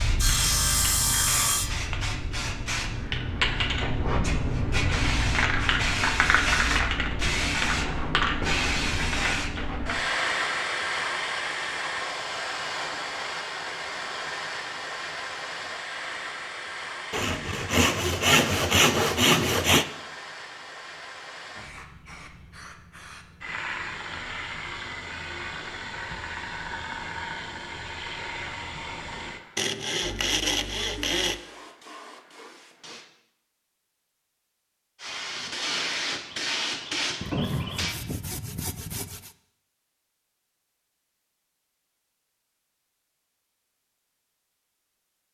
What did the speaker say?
(no speech)